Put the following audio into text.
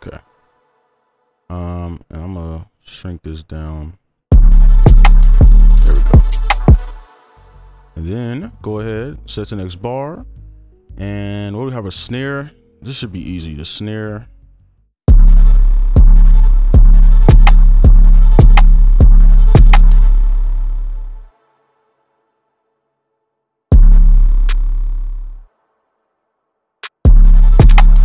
Okay. And I'm gonna shrink this down. There we go. And then go ahead, set the next bar. And what do we have? A snare. This should be easy. The snare.